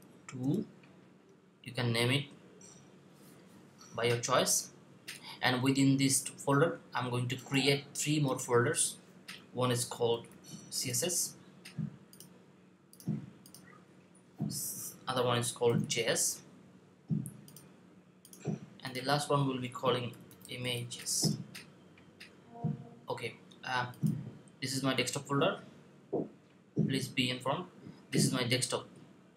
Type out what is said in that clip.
2, you can name it by your choice. And within this folder I'm going to create 3 more folders. One is called CSS, other one is called JS, and the last one will be calling images. Okay, this is my desktop folder. Please be informed, this is my desktop.